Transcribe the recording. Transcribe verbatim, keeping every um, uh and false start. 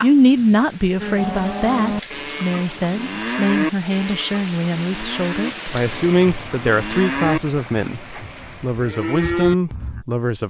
You need not be afraid about that, Mary said, laying her hand assuringly on Ruth's shoulder. By assuming that there are three classes of men. Lovers of wisdom, lovers of